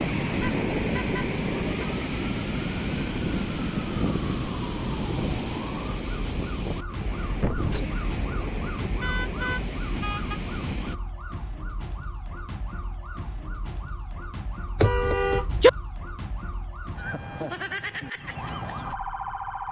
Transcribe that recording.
(no speech)